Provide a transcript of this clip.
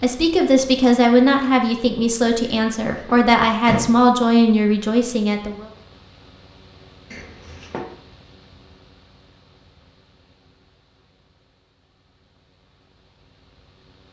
I speak of this because I would not have you think me slow to answer, or that I had small joy in your rejoicing at the world.